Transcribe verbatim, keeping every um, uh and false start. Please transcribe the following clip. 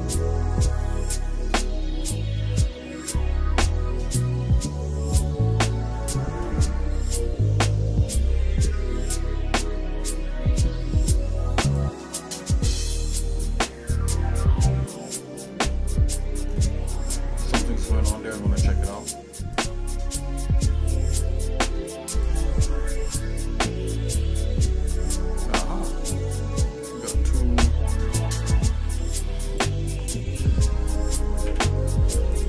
(no speech)